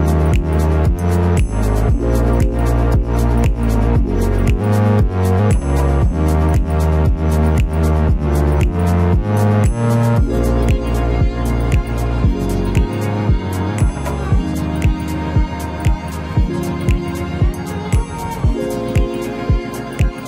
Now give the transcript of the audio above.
(no speech)